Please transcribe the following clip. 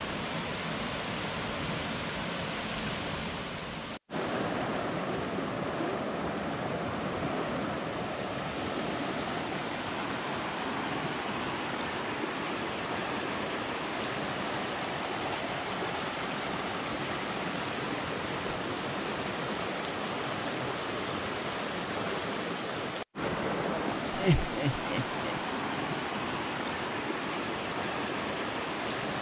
(no speech)